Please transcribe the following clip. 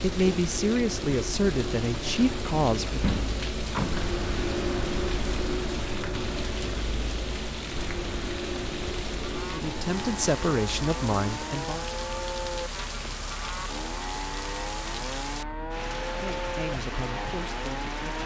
It may be seriously asserted that a chief cause for the attempted separation of mind and body. Aims upon a course